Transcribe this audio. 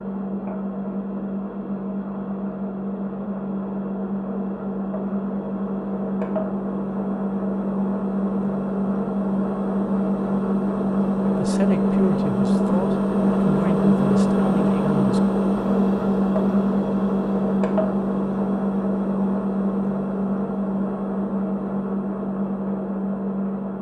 The ascetic purity of his thought combined with an astounding ignorance.